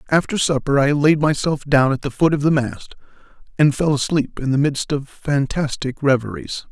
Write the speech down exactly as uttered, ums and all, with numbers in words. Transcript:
After supper I laid myself down at the foot of the mast, and fell asleep in the midst of fantastic reveries.